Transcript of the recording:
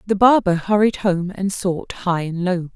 The barber hurried home and sought high and low.